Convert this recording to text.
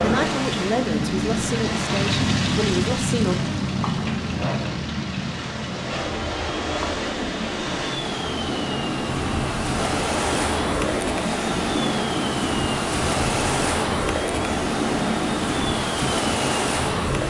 The night on which Leonard was last seen at the station, when he was last seen on...